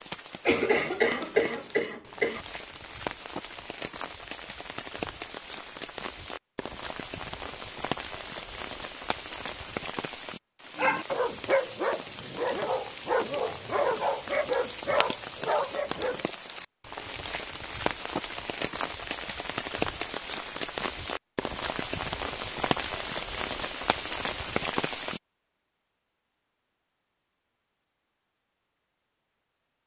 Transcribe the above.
(no speech)